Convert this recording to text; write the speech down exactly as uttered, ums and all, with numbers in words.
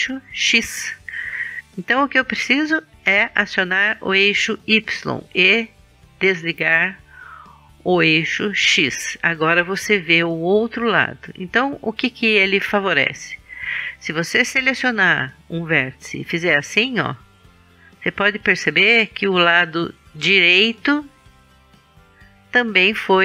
X. Então o que eu preciso é acionar o eixo Y e desligar o eixo X. Agora você vê o outro lado. Então o que que ele favorece? Se você selecionar um vértice e fizer assim, ó, você pode perceber que o lado direito também foi